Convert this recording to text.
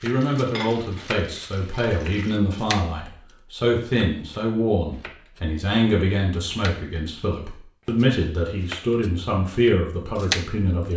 He remembered her altered face, so pale even in the firelight, so thin, so worn, and his anger began to smoke against Philip. He admitted that he stood in some fear of the public opinion of the